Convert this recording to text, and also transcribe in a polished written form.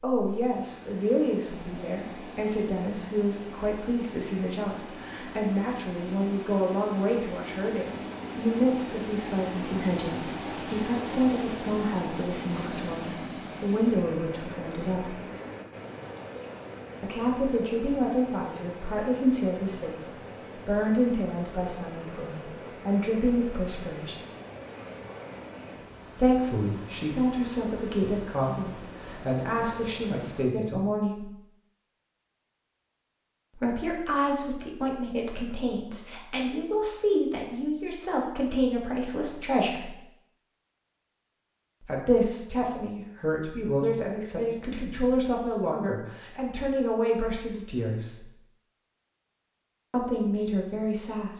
Oh, yes, Azaleas will be there, answered Dennis, who was quite pleased to see her chums, and naturally one would go a long way to watch her dance. In the midst of these gardens and hedges, he caught sight of a small house of a single story, the window of which was lighted up. A cap with a drooping leather visor partly concealed his face, burned and tanned by sun and wind, and dripping with perspiration. Thankfully, she found herself at the gate of the convent, and asked if she might stay there till morning. Rub your eyes with the ointment it contains, and you will see that you yourself contain a priceless treasure. At this, Tephany, hurt, bewildered, and excited, could control herself no longer, and turning away burst into tears. Something made her very sad.